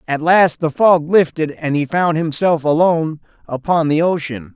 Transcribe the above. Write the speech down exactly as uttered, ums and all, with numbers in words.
At last the fog lifted, and he found himself alone upon the ocean.